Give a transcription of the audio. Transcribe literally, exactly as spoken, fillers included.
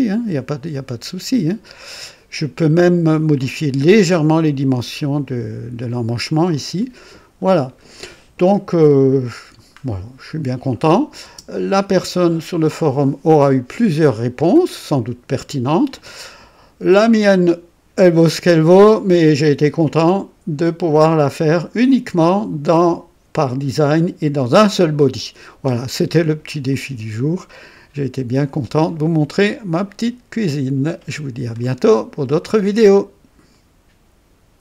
hein, il n'y a pas, il n'y a pas de souci. Hein. Je peux même modifier légèrement les dimensions de, de l'emmanchement ici. Voilà. Donc, euh, voilà, je suis bien content. La personne sur le forum aura eu plusieurs réponses, sans doute pertinentes. La mienne, elle vaut ce qu'elle vaut, mais j'ai été content de pouvoir la faire uniquement dans par design et dans un seul body. Voilà, c'était le petit défi du jour. J'ai été bien content de vous montrer ma petite cuisine. Je vous dis à bientôt pour d'autres vidéos.